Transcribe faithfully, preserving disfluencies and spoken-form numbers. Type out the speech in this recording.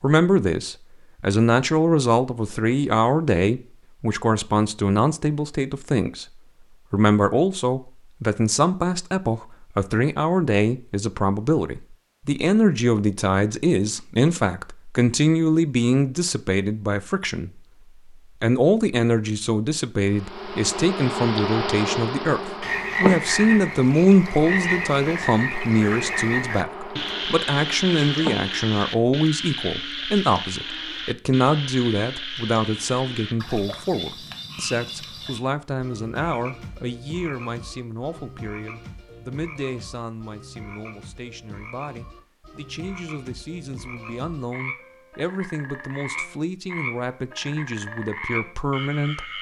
Remember this, as a natural result of a three-hour day, which corresponds to an unstable state of things. Remember also that in some past epoch, a three-hour day is a probability. The energy of the tides is, in fact, continually being dissipated by friction, and all the energy so dissipated is taken from the rotation of the Earth. We have seen that the Moon pulls the tidal hump nearest to its back, but action and reaction are always equal and opposite. It cannot do that without itself getting pulled forward. Insects whose lifetime is an hour, a year might seem an awful period, the midday sun might seem an almost stationary body, the changes of the seasons would be unknown, everything but the most fleeting and rapid changes would appear permanent